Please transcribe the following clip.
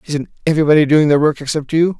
Isn't everybody doing their work except you?